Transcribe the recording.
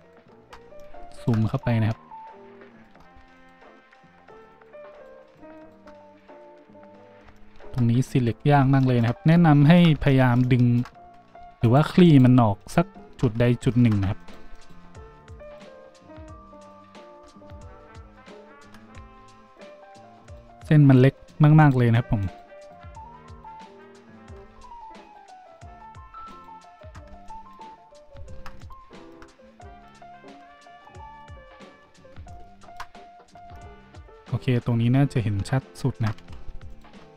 ซูมเข้าไปนะครับตรงนี้ซีเล็กยากมากเลยนะครับแนะนำให้พยายามดึงหรือว่าคลี่มันออกสักจุดใดจุดหนึ่งนะครับเส้นมันเล็กมากๆเลยนะครับผมโอเคตรงนี้น่าจะเห็นชัดสุดนะครับ